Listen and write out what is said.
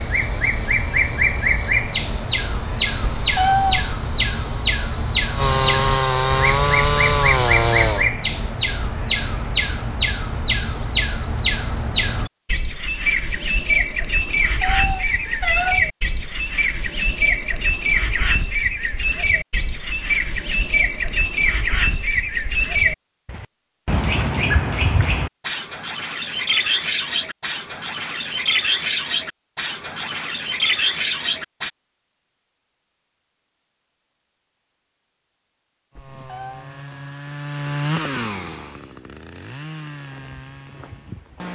(no speech)